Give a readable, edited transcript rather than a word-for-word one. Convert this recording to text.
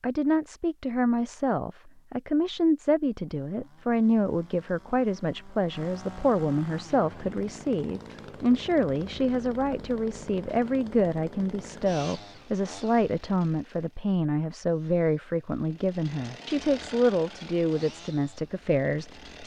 I did not speak to her myself. I commissioned Zebby to do it, for I knew it would give her quite as much pleasure as the poor woman herself could receive, and surely she has a right to receive every good I can bestow, as a slight atonement for the pain I have so very frequently given her. She takes little to do with its domestic affairs,